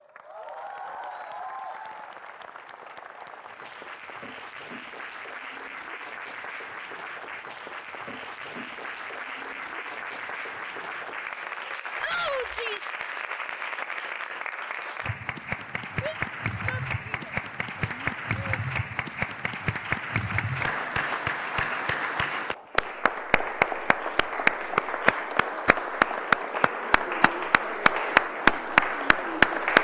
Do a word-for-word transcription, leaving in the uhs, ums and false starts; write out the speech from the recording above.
(no speech)